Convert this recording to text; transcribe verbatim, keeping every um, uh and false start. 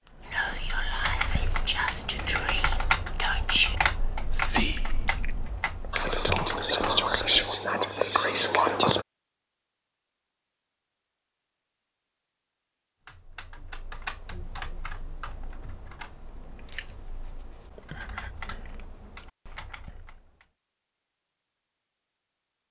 Know your life is just a dream, don't you? See.